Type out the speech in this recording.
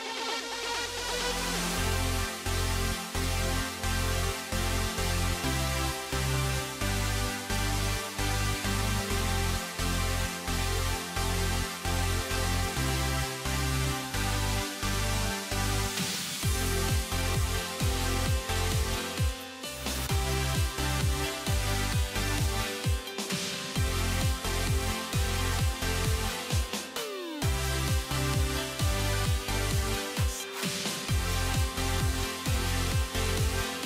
(no speech)